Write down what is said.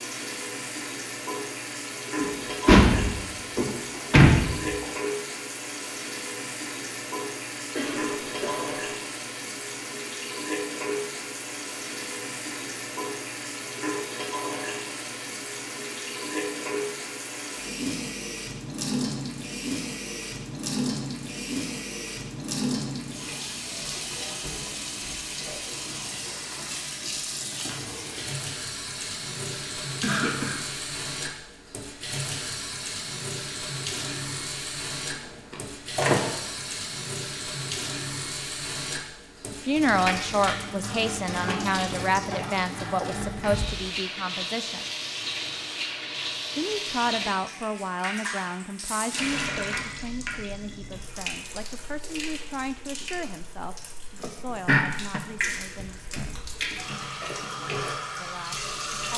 The funeral, in short, was hastened on account of the rapid advance of what was supposed to be decomposition. Then we trod about for a while on the ground, comprising the space between the tree and the heap of stones, like a person who is trying to assure himself that the soil has not recently been disturbed.